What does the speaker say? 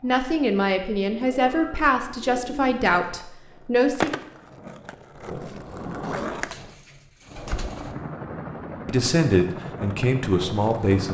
Nothing, in my opinion, has ever passed to justify doubt. No He descended and came to a small basin.